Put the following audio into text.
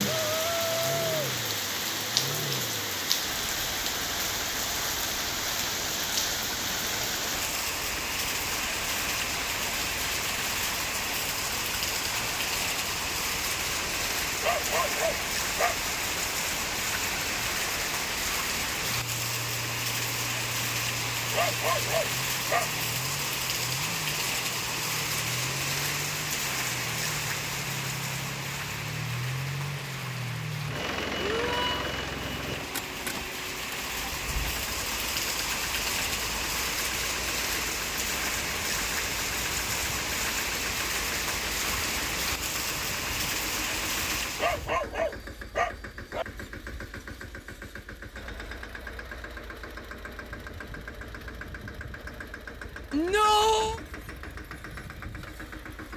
No!